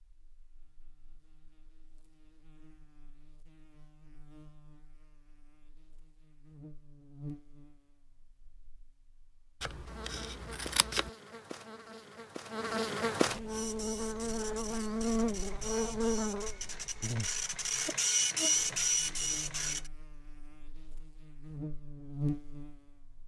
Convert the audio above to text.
(no speech)